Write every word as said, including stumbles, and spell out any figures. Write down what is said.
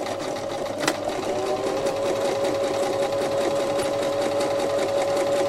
(no speech)